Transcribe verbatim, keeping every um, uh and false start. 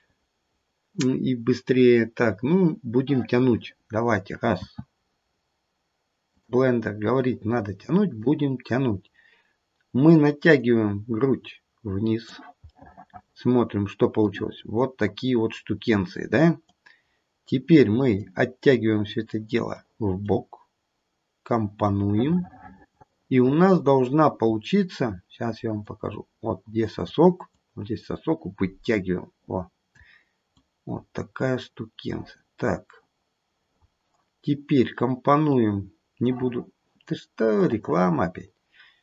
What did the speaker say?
И быстрее. Так, ну, будем тянуть. Давайте, раз. Блендер говорит, надо тянуть, будем тянуть. Мы натягиваем грудь вниз. Смотрим, что получилось. Вот такие вот штукенции, да? Теперь мы оттягиваем все это дело в бок. Компонуем. И у нас должна получиться, сейчас я вам покажу. Вот где сосок. Вот здесь сосок, вытягиваем. О. Вот такая штукенция. Так. Теперь компонуем. Не буду. Ты что, реклама опять.